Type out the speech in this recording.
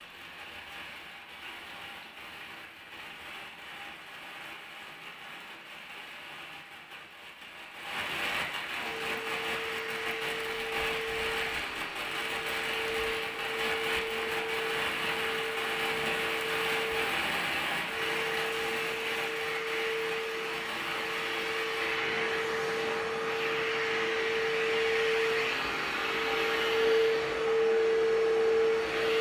(no speech)